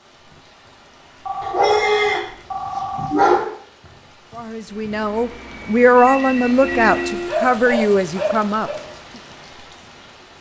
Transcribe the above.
As far as we know, we are all on the lookout to cover you as you come up.